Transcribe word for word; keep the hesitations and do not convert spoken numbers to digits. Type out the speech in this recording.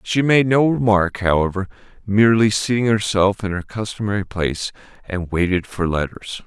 She made no remark, however, merely seating herself in her customary place and waited for letters.